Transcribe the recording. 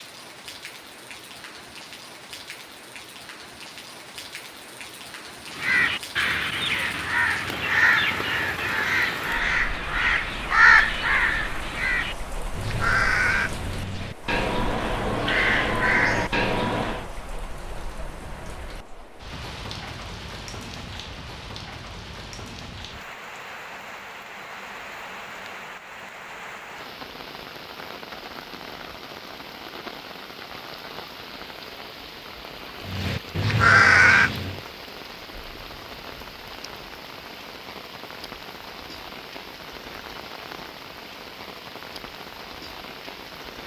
(no speech)